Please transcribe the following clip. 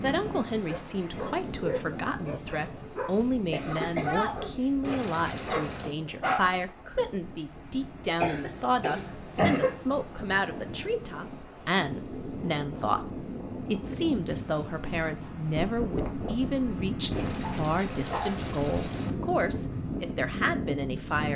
That Uncle Henry seemed quite to have forgotten the threat only made Nan more keenly alive to his danger. The fire couldn't be deep down in the sawdust and the smoke come out of the tree top, and, Nan thought, it seemed as though her parents never would even reach the far distant goal. Of course, if there had been any fire